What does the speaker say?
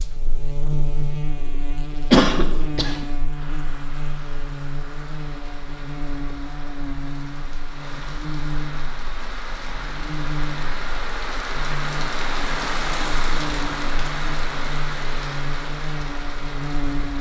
(no speech)